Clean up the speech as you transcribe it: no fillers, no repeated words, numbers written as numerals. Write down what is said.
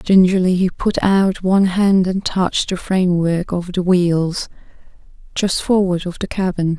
Gingerly he put out one hand and touched the framework of the wheels, just forward of the cabin.